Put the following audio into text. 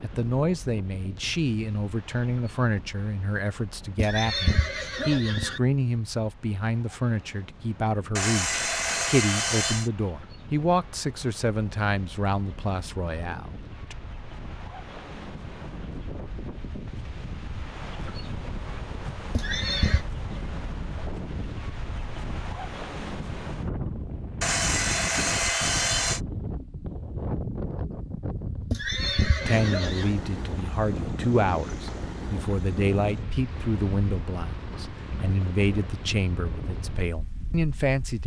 At the noise they made, she in overturning the furniture in her efforts to get at him, he in screening himself behind the furniture to keep out of her reach, Kitty opened the door. He walked 6 or 7 times round the Place Royale. Tanya believed it to be hardly 2 hours before the daylight peeped through the window blinds and invaded the chamber with its pale. Tanya fancied